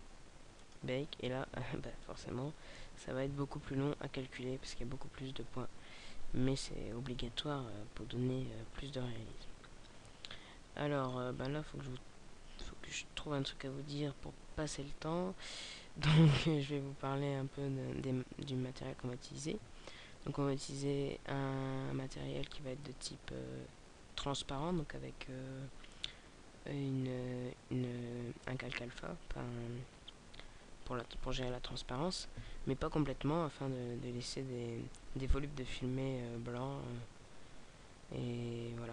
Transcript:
bake, et là forcément ça va être beaucoup plus long à calculer parce qu'il y a beaucoup plus de points, mais c'est obligatoire pour donner plus de réalisme. Alors là faut que je trouve un truc à vous dire pour passer le temps, donc je vais vous parler un peu du matériel qu'on va utiliser. Donc on va utiliser un matériel qui va être de type transparent, donc avec un calque alpha pour gérer la transparence, mais pas complètement, afin de laisser des volutes de fumée blancs, et voilà.